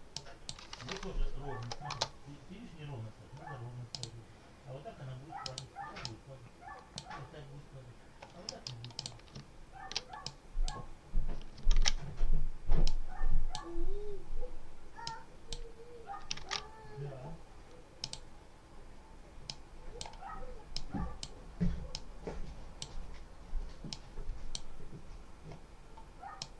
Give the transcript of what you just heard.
Вот тоже ровно, смотри. Видишь, не ровно ставить, надо ровно ставить. А вот так она будет падать, так будет падать. Вот так будет падать. А вот так не будет падать. Да.